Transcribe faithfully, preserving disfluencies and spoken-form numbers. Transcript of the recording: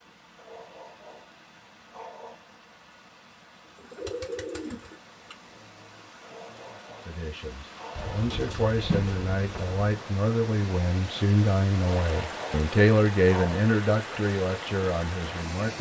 Edition. Once or twice in the night, the light northerly wind soon dying away, and Taylor gave an introductory lecture on his remarkable